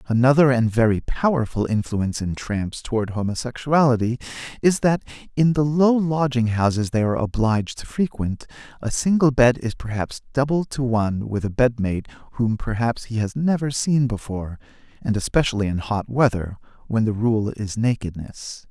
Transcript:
Another and very powerful influence in tramps toward homosexuality is that in the low lodging houses they are obliged to frequent, a single bed is perhaps doubled to one with a bedmate whom perhaps he has never seen before, and especially in hot weather, when the rule is nakedness.